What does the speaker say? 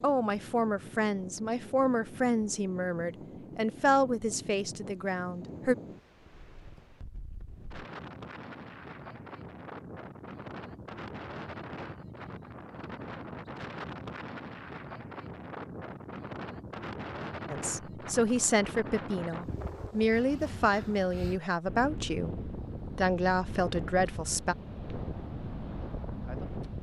"Oh, my former friends, he murmured, and fell with his face to the ground. So he sent for Peppino. "Merely the 5 million you have about you." Danglars felt a dreadful spasm.